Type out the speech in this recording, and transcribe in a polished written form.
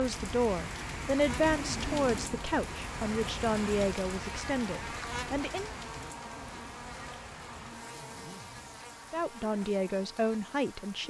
closed the door, then advanced towards the couch on which Don Diego was extended, and about Don Diego's own height and shape.